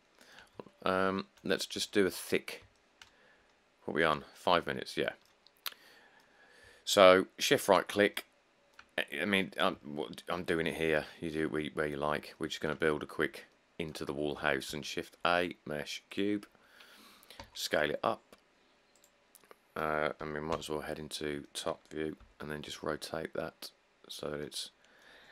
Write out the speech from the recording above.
Let's just do a thick. What are we on? 5 minutes, yeah. So shift right click. I mean, I'm doing it here. You do it where you like. We're just going to build a quick into the wall house, and shift A, mesh cube, scale it up, and we might as well head into top view and then just rotate that so that it's